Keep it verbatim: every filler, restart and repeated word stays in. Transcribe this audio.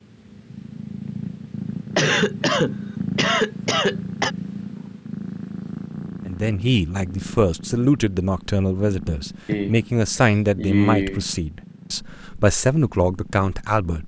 And then he, like the first, saluted the nocturnal visitors, making a sign that they might proceed. By seven o'clock, the Count Albert